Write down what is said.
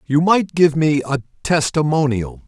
You might give me a testimonial.